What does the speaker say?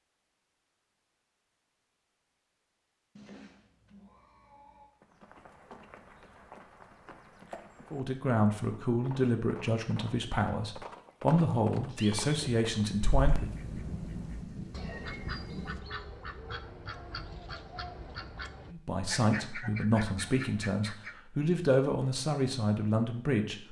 afforded ground for a cool and deliberate judgment of his powers. On the whole, the associations entwined with by sight, we were not on speaking terms, who lived over on the Surrey side of London Bridge,